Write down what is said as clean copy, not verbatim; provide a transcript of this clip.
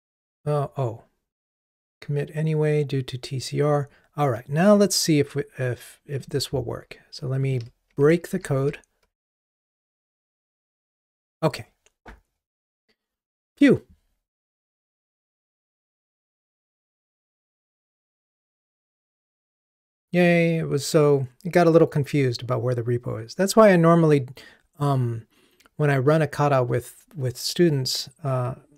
Commit anyway due to TCR. All right, now let's see if this will work. So let me break the code. Okay. Phew. Yay, it got a little confused about where the repo is. That's why I normally, when I run a kata with students,